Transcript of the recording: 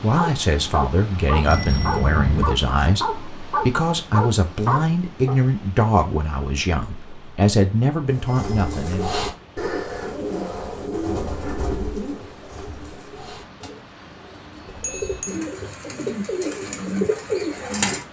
"Why," says father, getting up and glaring with his eyes, "because I was a blind, ignorant dog when I was young, as had never been taught nothing, and—"